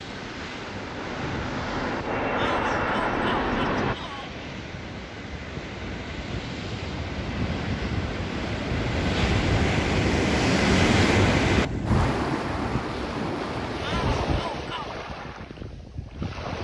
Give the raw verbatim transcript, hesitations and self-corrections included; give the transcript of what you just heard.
(no speech)